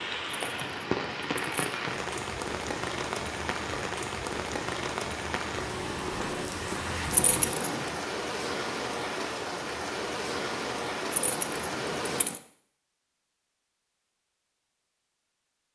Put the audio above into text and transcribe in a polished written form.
(no speech)